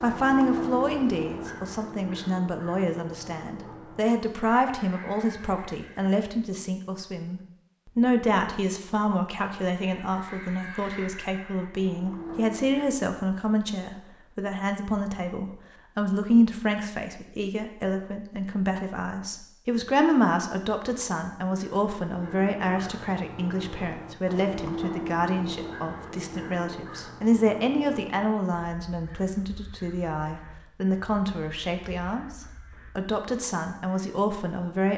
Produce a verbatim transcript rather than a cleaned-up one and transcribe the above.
By finding a flaw in deeds, or something which none but lawyers understand, they had deprived him of all his property and left him to sink or swim. No doubt he is far more calculating and artful than I thought he was capable of being. He had seated herself on a common chair, with her hands upon the table, and was looking into Frank's face with eager, eloquent, and combative eyes. He was grandmamma's adopted son, and was the orphan of very aristocratic English parents who had left him to the guardianship of distant relatives. And is there any of the animal lines known pleasanter to the eye than the contour of shapely arms? Adopted son, and was the orphan of a very